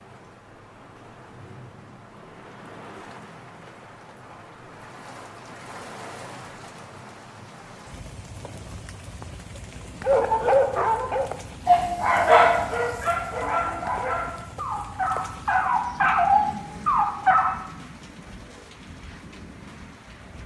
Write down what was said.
(no speech)